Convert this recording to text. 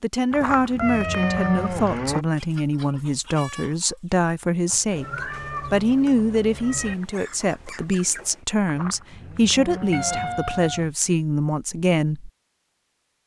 The tender-hearted merchant had no thoughts of letting any one of his daughters die for his sake, but he knew that if he seemed to accept the beast's terms, he should at least have the pleasure of seeing them once again.